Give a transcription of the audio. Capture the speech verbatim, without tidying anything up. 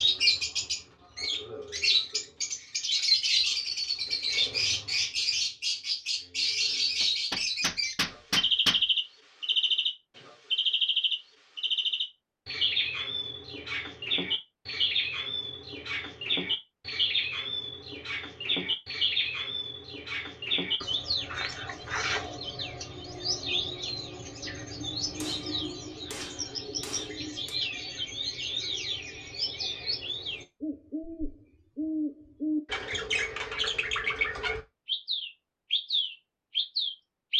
(no speech)